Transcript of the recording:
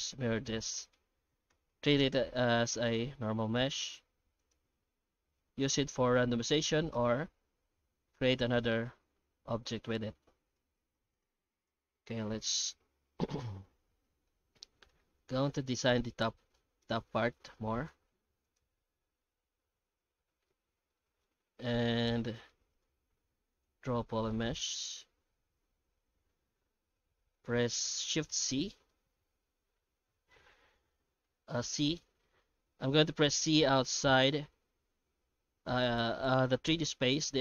mirror this. Treat it as a normal mesh. Use it for randomization or create another object with it. Okay, let's going to design the top part more. And draw polymesh. Press Shift C. I'm going to press C outside the 3D space.